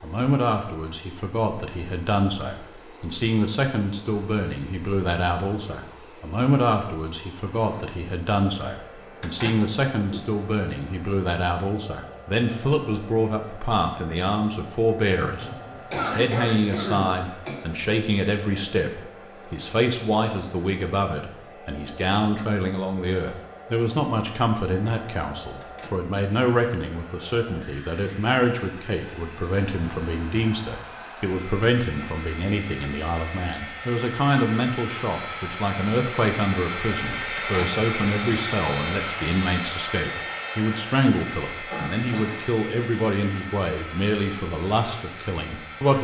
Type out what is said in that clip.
A moment afterwards he forgot that he had done so, and seeing the second still burning, he blew that out also. A moment afterwards he forgot that he had done so, and seeing the second still burning, he blew that out also. Then Philip was brought up the path in the arms of 4 bearers, his head hanging aside and shaking at every step, his face white as the wig above it, and his gown trailing along the earth. There was not much comfort in that counsel, for it made no reckoning with the certainty that if marriage with Kate would prevent him from being Deemster, it would prevent him from being anything in the Isle of Man. There was a kind of mental shock which, like an earthquake under a prison, bursts open every cell and lets the inmates escape. He would strangle Philip, and then he would kill everybody in his way merely for the lust of killing. What